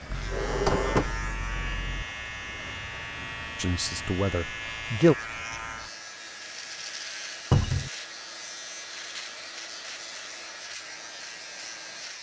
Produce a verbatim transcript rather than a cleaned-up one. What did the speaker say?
As to whether guilt